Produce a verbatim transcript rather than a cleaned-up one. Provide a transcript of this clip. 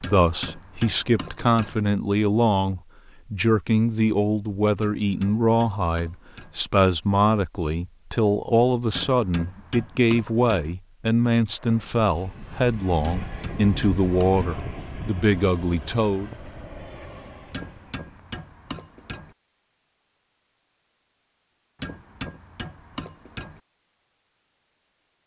Thus he skipped confidently along, jerking the old weather-eaten rawhide spasmodically, till all of a sudden it gave way and Manston fell headlong into the water. The big ugly toad